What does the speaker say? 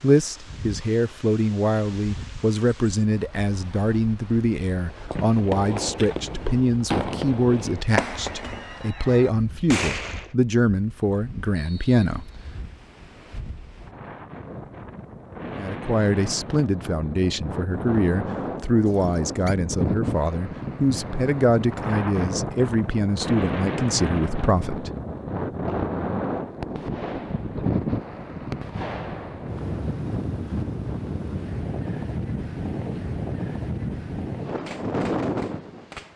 List, his hair floating wildly, was represented as darting through the air on wide-stretched pinions with keyboards attached, a play on Flügel, the German for grand piano. Had acquired a splendid foundation for her career through the wise guidance of her father, whose pedagogic ideas every piano student might consider with profit.